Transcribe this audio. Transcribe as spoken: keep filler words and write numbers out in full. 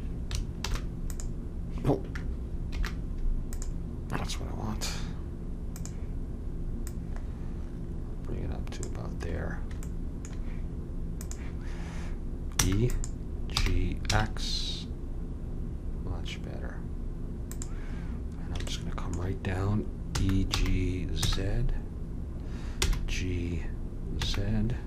Nope. That's what I want. Bring it up to about there. E, G, X. Much better. And I'm just going to come right down. E, G, Z. G, Z.